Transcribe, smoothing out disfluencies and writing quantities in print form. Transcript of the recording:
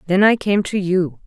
Then I came to you.